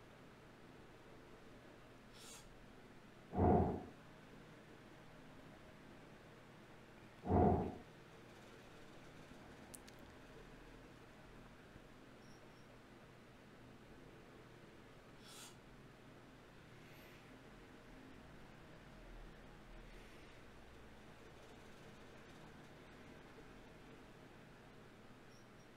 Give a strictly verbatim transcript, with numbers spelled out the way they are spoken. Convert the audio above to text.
(no speech)